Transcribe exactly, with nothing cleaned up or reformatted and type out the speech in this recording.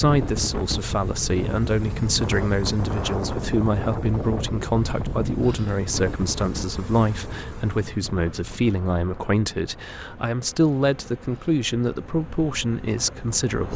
Beside this source of fallacy, and only considering those individuals with whom I have been brought in contact by the ordinary circumstances of life, and with whose modes of feeling I am acquainted, I am still led to the conclusion that the proportion is considerable.